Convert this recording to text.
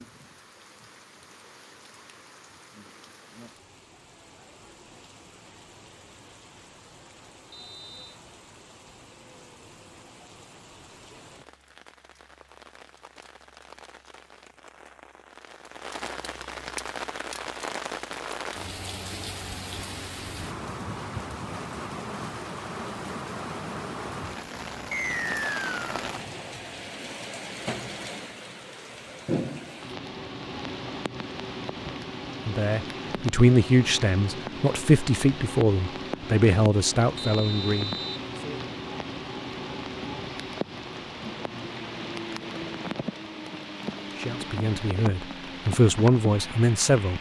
There, between the huge stems, not 50 feet before them, they beheld a stout fellow in green. Shouts began to be heard, and first one voice and then several